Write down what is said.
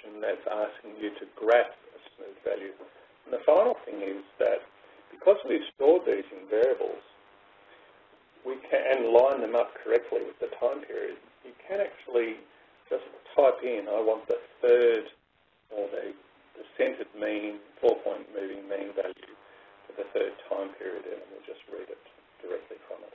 that's asking you to grasp a smooth value. And the final thing is that because we've stored these in variables, we can line them up correctly with the time period. You can actually just type in, I want the third or the centered mean, 4-point moving mean value for the third time period, and we'll just read it directly from it.